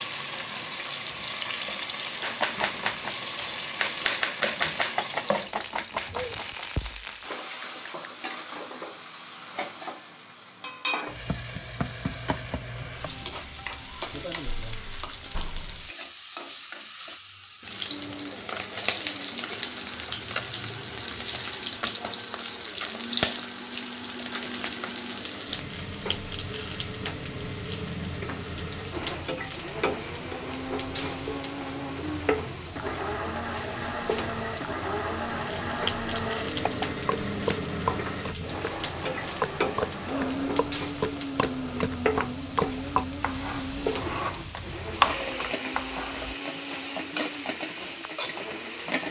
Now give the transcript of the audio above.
(no speech)